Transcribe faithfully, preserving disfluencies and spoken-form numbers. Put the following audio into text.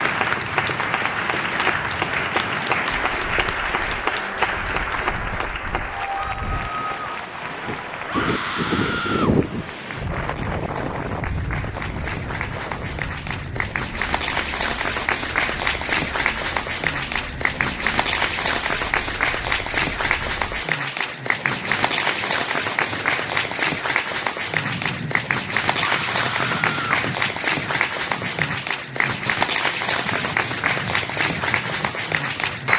(no speech)